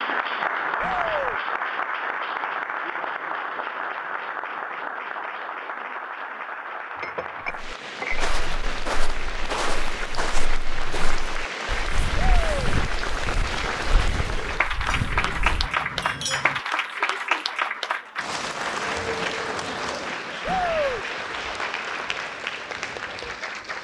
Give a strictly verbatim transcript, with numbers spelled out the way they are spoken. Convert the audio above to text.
(no speech)